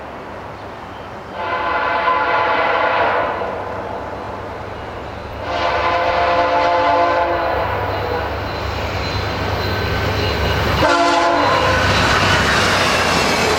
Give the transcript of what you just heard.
(no speech)